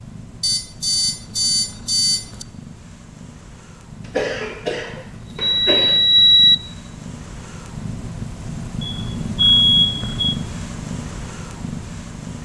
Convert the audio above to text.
(no speech)